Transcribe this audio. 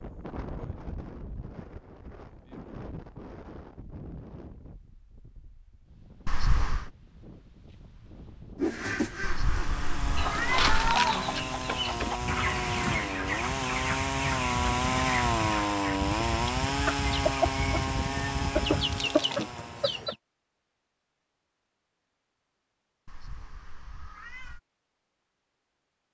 Pois.